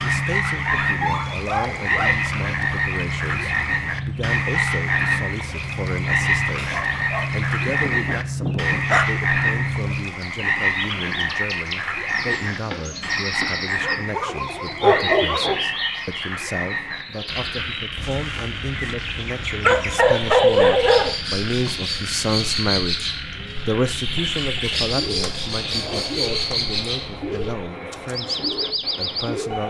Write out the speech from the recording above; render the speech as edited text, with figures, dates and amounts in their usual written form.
The states of Bohemia, along with these mighty preparations, began also to solicit foreign assistance, and together with that support they obtained from the Evangelical Union in Germany, they endeavored to establish connections with other places, but himself, but after he had formed an intimate connection with the Spanish monarch by means of his son's marriage. The restitution of the Palatinate might be procured from the native alone of friendship and personal